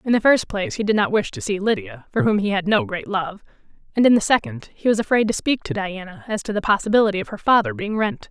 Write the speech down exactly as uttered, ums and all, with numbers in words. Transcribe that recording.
In the first place, he did not wish to see Lydia, for whom he had no great love, and in the second, he was afraid to speak to Diana as to the possibility of her father being rent.